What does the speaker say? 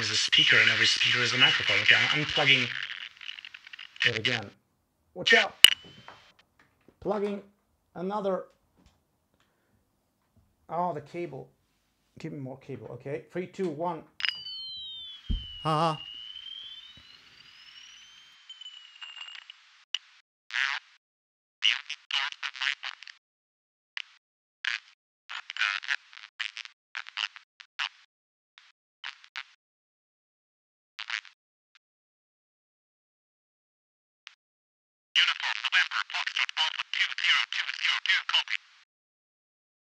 is a speaker and every speaker is a microphone. Okay, I'm unplugging it again. Watch out! Plugging another. Oh, the cable. Give me more cable. Okay, 3, 2, 1. Haha. Uniform November Foxtrot Alpha 20202 copy.